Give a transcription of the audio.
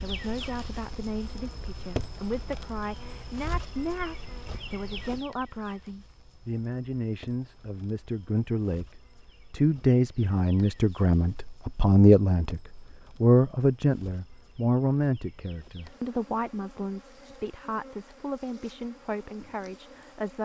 There was no doubt about the name for this picture, and with the cry, "Nat, Nat!" there was a general uprising. The imaginations of Mr. Gunter Lake, 2 days behind Mr. Grammont upon the Atlantic, were of a gentler, more romantic character. Under the white muslins beat hearts as full of ambition, hope and courage as